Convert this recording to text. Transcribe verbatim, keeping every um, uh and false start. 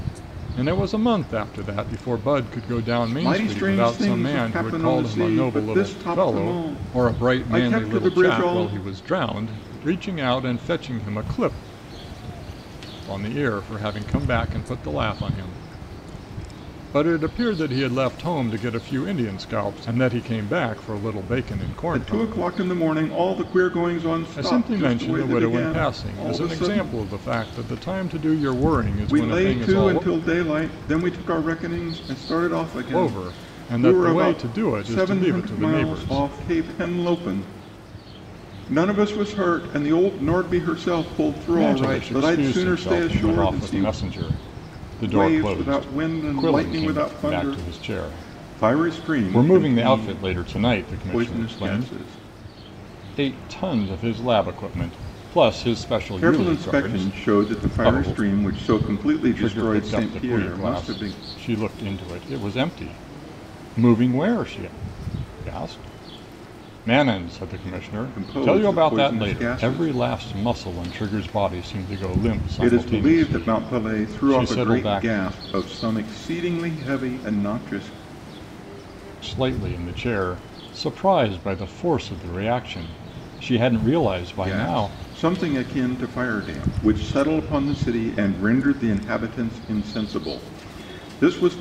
And it was a month after that before Bud could go down Main Mighty Street without some man who had called him a noble little fellow or a bright manly little chap while he was drowned, reaching out and fetching him a clip on the ear for having come back and put the laugh on him. But it appeared that he had left home to get a few Indian scalps, and that he came back for a little bacon and corn. At two o'clock in the morning, all the queer goings-on stopped. I simply mentioned the widow in passing as an example of the fact that the time to do your worrying is when a thing is all over. We lay to until daylight, then we took our reckonings and started off again. Over, and that the way to do it is to leave it to the neighbors. Off Cape Henlopen. None of us was hurt, and the old Nordby herself pulled through all right, but I'd sooner stay ashore than see messenger. The door waves closed. Without wind and Quillen lightning without thunder. Back to his chair. Fiery stream. We're moving the outfit later tonight, the commissioner explained. Eight tons of his lab equipment, plus his special Careful inspection guards. Showed that the fiery oh. stream, which so completely destroyed Saint Pierre, must have been... She looked into it. It was empty. Moving where, she asked. Mannan, said the commissioner. Composed Tell you about that later. Gases. Every last muscle in Trigger's body seemed to go limp simultaneously. It is believed that Mount Pelée threw off a great gasp of some exceedingly heavy and noxious... Slightly in the chair, surprised by the force of the reaction. She hadn't realized by gas. now. Something akin to fire damp, which settled upon the city and rendered the inhabitants insensible. This was